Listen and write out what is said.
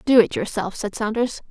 "Do it yourself," said Saunders.